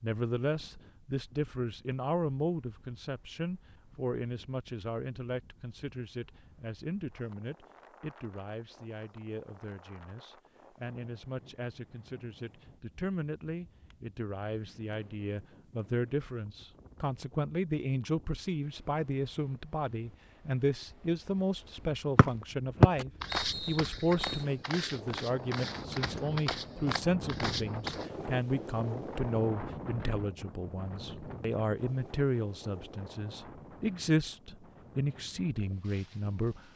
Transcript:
Nevertheless, this differs in our mode of conception, for inasmuch as our intellect considers it as indeterminate, it derives the idea of their genus; and inasmuch as it considers it determinately, it derives the idea of their difference. Consequently the angel perceives by the assumed body, and this is the most special function of life. He was forced to make use of this argument, since only through sensible things can we come to know intelligible ones. They are immaterial substances, exist in exceeding great number,